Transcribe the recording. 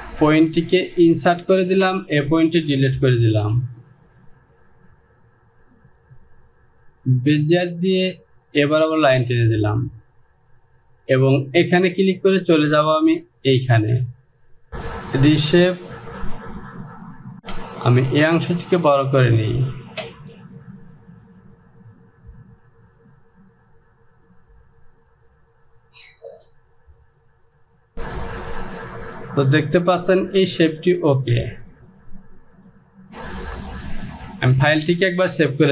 পয়েন্টটিকে insert করে দিলাম, এ পয়েন্টে ডিলিট করে দিলাম। বেজিয়ার দিয়ে এবার আবার লাইন টেনে দিলাম এবং এখানে ক্লিক করে চলে যাব আমি এইখানে রিশেপ। আমি এই অংশটিকে বড় করে নিই। তো দেখতে পাচ্ছেন এই শেপটি ওকে। আমি ফাইলটিকে একবার সেভ করে